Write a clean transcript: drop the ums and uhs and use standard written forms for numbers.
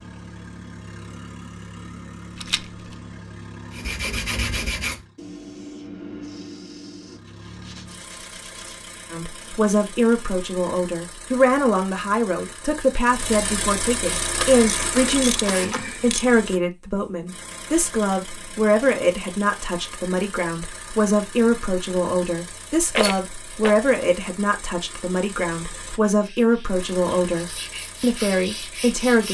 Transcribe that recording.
Was of irreproachable odor. He ran along the high road, took the path he had before taken, and, reaching the ferry, interrogated the boatman. This glove, wherever it had not touched the muddy ground, was of irreproachable odor. This glove, wherever it had not touched the muddy ground, was of irreproachable odor. The ferry interrogated